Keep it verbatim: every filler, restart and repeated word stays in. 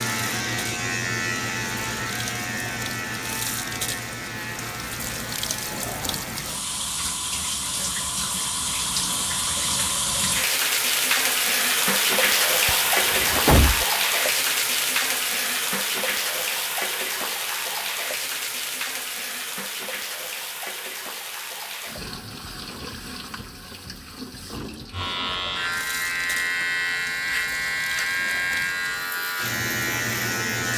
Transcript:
(no speech)